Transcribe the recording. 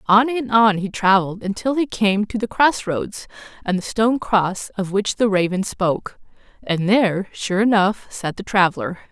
On and on he traveled until he came to the crossroads and the stone cross of which the raven spoke. And there, sure enough, sat the traveler,